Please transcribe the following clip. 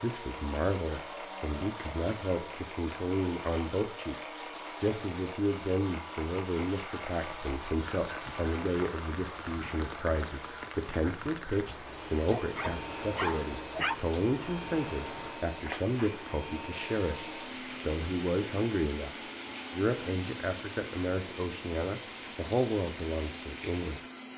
This was marvelous, and Dick could not help kissing Toline on both cheeks, just as if he had been the Reverend Mr. Paxton himself on the day of the distribution of prizes. The tents were pitched, and over it half the supper ready. Toline consented, after some difficulty, to share it, though he was hungry enough. Europe, Asia, Africa, America, Oceania, the whole world belongs to England.